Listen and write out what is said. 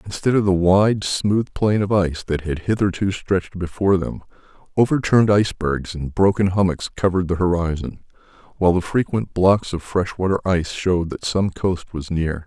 Instead of the wide, smooth plain of ice that had hitherto stretched before them, overturned icebergs and broken hummocks covered the horizon, while the frequent blocks of freshwater ice showed that some coast was near.